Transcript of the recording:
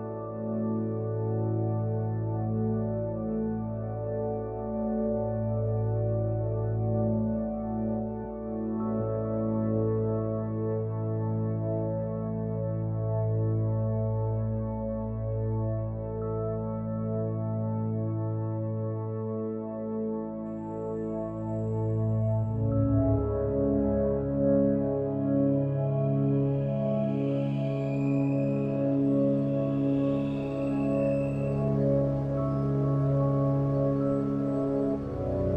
(no speech)